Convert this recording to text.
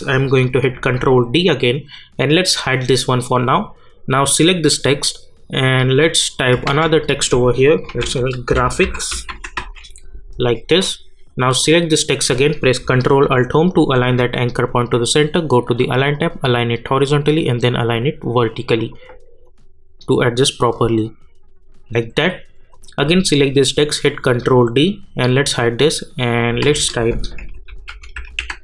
I'm going to hit Ctrl D again, and let's hide this one for now. Now select this text and let's type another text over here. Let's say graphics, like this. Now select this text again, press Ctrl Alt Home to align that anchor point to the center. Go to the Align tab, align it horizontally and then align it vertically to adjust properly, like that. Again select this text, hit Ctrl D, and let's hide this and let's type